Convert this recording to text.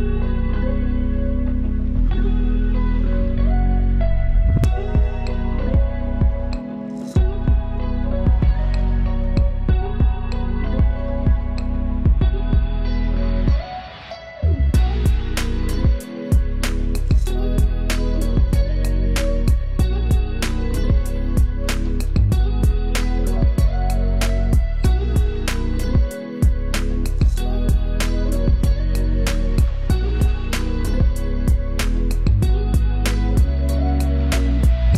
(no speech)